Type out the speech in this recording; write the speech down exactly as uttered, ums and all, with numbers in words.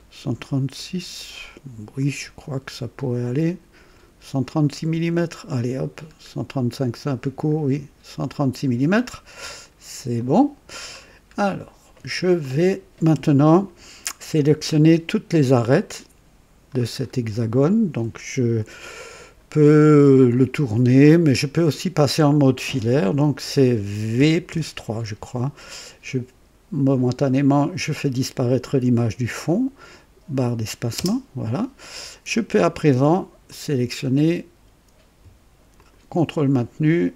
cent trente-six, oui, je crois que ça pourrait aller. cent trente-six millimètres, allez hop, cent trente-cinq c'est un peu court, oui, cent trente-six millimètres, c'est bon. Alors, je vais maintenant sélectionner toutes les arêtes de cet hexagone, donc je peux le tourner, mais je peux aussi passer en mode filaire, donc c'est V plus trois, je crois. Je, momentanément, je fais disparaître l'image du fond, barre d'espacement, voilà. Je peux à présent sélectionner, contrôle maintenu,